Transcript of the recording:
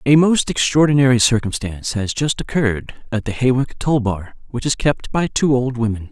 A most extraordinary circumstance has just occurred at the Hawick Toll Bar, which is kept by two old women.